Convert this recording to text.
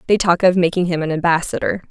They talk of making him an ambassador.